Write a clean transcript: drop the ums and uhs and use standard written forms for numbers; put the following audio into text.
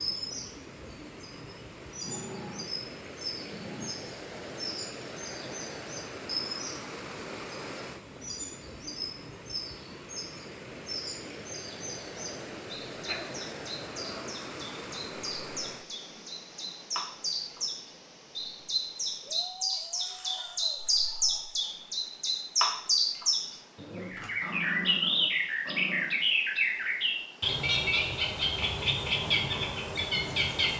(no speech)